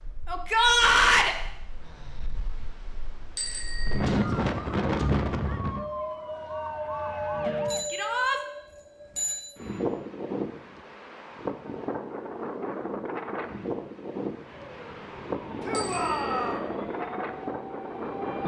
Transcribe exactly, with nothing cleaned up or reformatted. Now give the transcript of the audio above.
Oh, God! Get off!